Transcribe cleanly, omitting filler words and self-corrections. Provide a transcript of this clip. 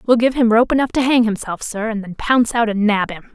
We'll give him rope enough to hang himself, sir, and then pounce out and nab him.